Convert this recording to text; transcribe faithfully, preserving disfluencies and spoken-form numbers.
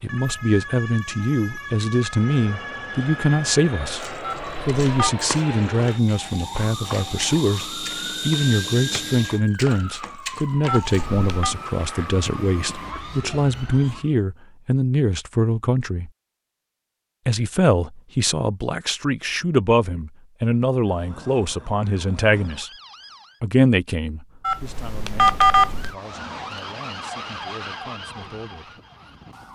It must be as evident to you as it is to me that you cannot save us. For though you succeed in dragging us from the path of our pursuers, even your great strength and endurance could never take one of us across the desert waste which lies between here and the nearest fertile country." As he fell, he saw a black streak shoot above him and another lying close upon his antagonist. Again they came, this time a man approaching Tarzan and a lion seeking to overcome Smith Oldwick.